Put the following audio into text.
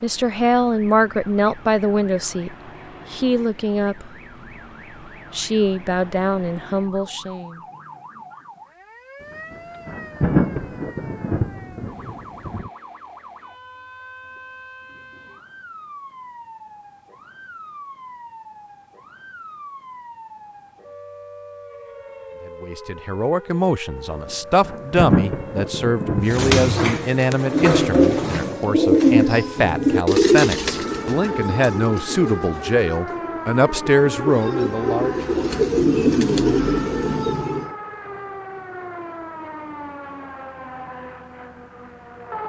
Mr. Hale and Margaret knelt by the window seat, he looking up. She bowed down in humble shame. Wasted heroic emotions on a stuffed dummy that served merely as an inanimate instrument in a course of anti-fat calisthenics. Lincoln had no suitable jail, an upstairs room in the large...